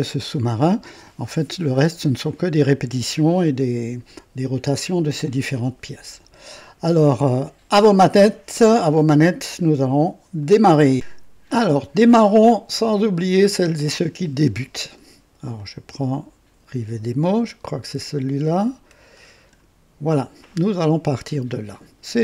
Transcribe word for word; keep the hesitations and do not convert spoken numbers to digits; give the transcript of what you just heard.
Ce sous-marin, en fait, le reste, ce ne sont que des répétitions et des, des rotations de ces différentes pièces. Alors, euh, à vos manettes, à vos manettes, nous allons démarrer. Alors, démarrons sans oublier celles et ceux qui débutent. Alors, je prends Rivet des mots, je crois que c'est celui-là. Voilà, nous allons partir de là.